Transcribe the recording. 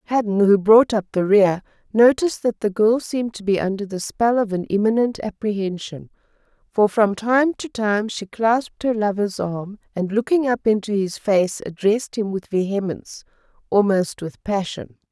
Haddon, who brought up the rear, noticed that the girl seemed to be under the spell of an imminent apprehension, for from time to time she clasped her lover's arm and, looking up into his face, addressed him with vehemence, almost with passion.